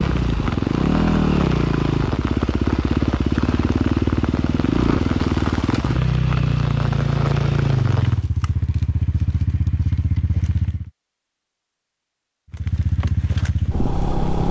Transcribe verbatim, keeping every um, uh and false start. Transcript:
(no speech)